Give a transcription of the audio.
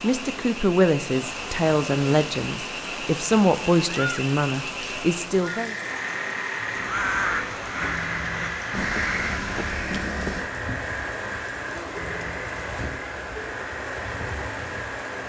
Mr. Cooper Willis's Tales and Legends, if somewhat boisterous in manner, is still very...